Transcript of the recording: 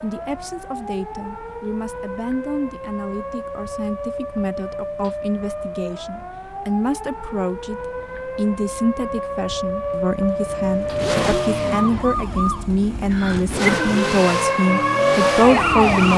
In the absence of data, we must abandon the analytic or scientific method of investigation and must approach it in the synthetic fashion. Were in his hand, but his anger against me and my resentment towards him had both for the